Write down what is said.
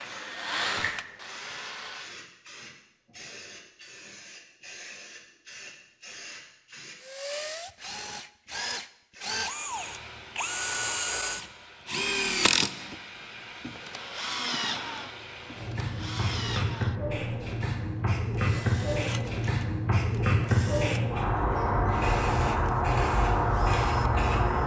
(no speech)